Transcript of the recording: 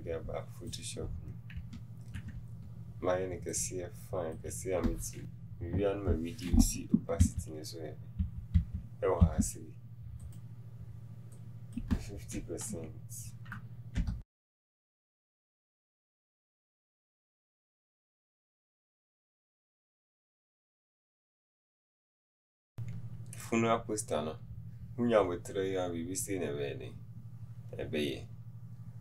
Gaba Photoshop. Mine can see a fine, can see a meeting. Maybe I'm a reduce opacity as well. Oh, I see 50%. Funua postana. Hunya with 3 years, we be seen a wedding. A bay.